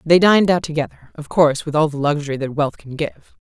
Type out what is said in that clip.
They dined out together, of course with all the luxury that wealth can give.